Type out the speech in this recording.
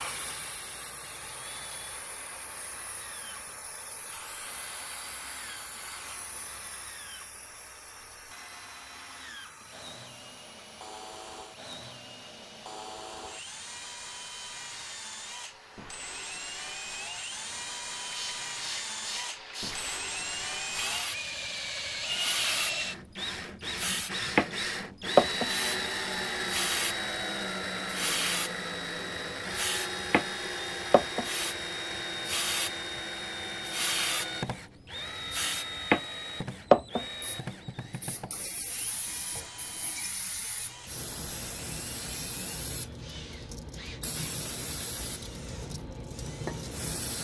(no speech)